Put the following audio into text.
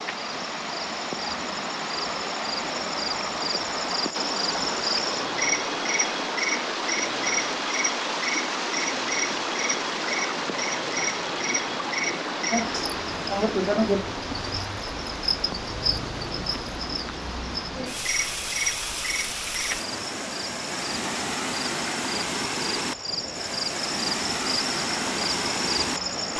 (no speech)